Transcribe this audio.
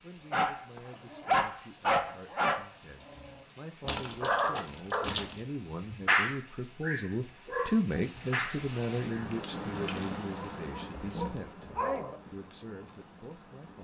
One day I admired the scratchy artwork and said, "My father wished to know whether anyone had any proposal to make as to the manner in which the remainder of the day should be spent." He observed that both my